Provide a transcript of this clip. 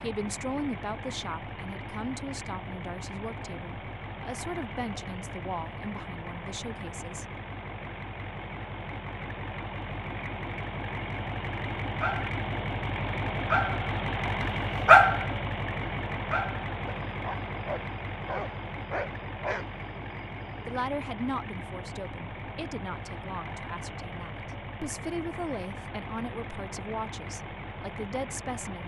He had been strolling about the shop and had come to a stop near Darcy's work table, a sort of bench against the wall and behind one of the showcases. The ladder had not been forced open. It did not take long to ascertain that. It was fitted with a lathe, and on it were parts of watches, like the dead specimen